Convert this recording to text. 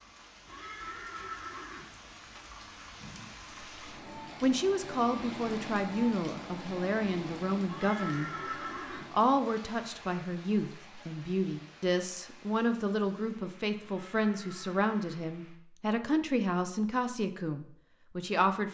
When she was called before the tribunal of Hilarion the Roman governor, all were touched by her youth and beauty. One of the little group of faithful friends who surrounded him, had a country house in Cassiacum, which he offered